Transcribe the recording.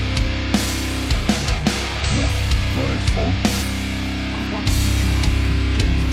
(no speech)